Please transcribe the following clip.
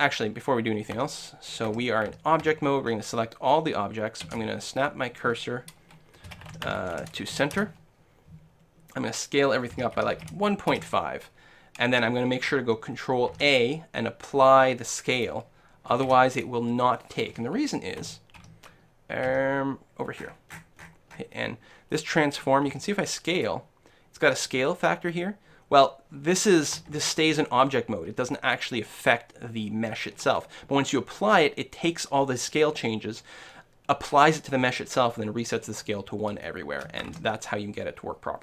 actually, before we do anything else, so we are in object mode. We're going to select all the objects. I'm going to snap my cursor to center. I'm going to scale everything up by like 1.5. And then I'm going to make sure to go Control A and apply the scale. Otherwise, it will not take. And the reason is, over here, and this transform, you can see if I scale, it's got a scale factor here. Well, this stays in object mode. It doesn't actually affect the mesh itself. But once you apply it, it takes all the scale changes, applies it to the mesh itself, and then resets the scale to 1 everywhere. And that's how you can get it to work properly.